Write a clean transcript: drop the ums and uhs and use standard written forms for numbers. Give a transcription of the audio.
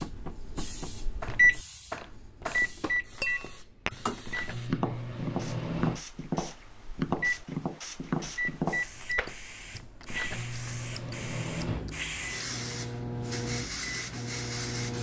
(no speech)